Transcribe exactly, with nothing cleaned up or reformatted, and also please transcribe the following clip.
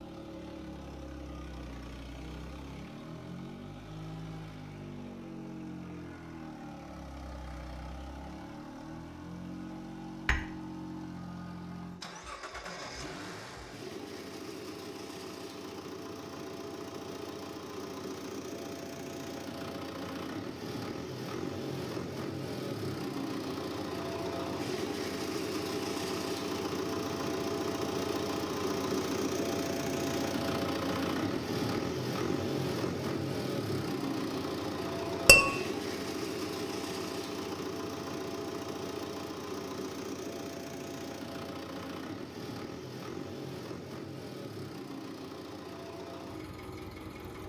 (no speech)